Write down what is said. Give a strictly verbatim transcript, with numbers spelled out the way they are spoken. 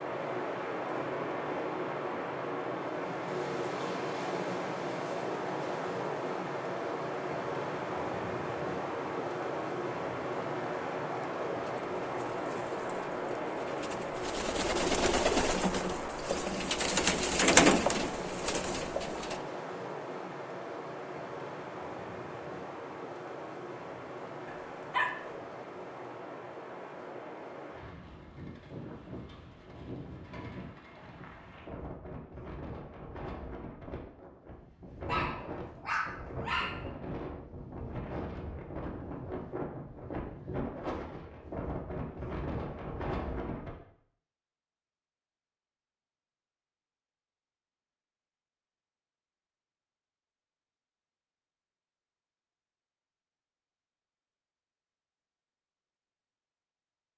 (no speech)